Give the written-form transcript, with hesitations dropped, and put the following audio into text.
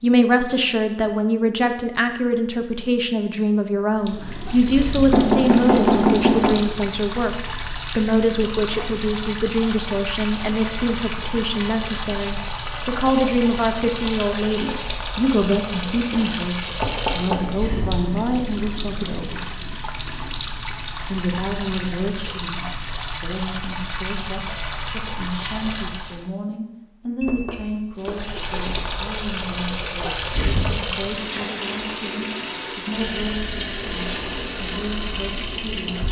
You may rest assured that when you reject an accurate interpretation of a dream of your own, you do so with the same motives with which the dream censor works, the motives with which it produces the dream distortion and makes the interpretation necessary. Recall the dream of our 15-year-old lady. You go back and speak in haste. I'll be over by and by and we'll talk it over. And without any words, she goes up, puts in shanties till morning, and then the train crawls through the fire and the